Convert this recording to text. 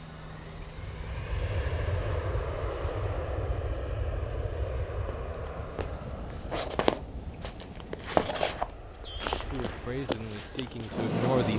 Who is brazenly seeking to ignore the